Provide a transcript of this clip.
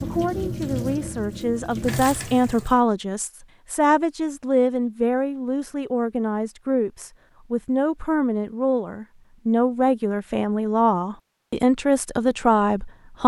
According to the researches of the best anthropologists, savages live in very loosely organized groups, with no permanent ruler, no regular family law. The interest of the tribe